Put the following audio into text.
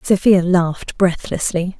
Zephyr laughed breathlessly.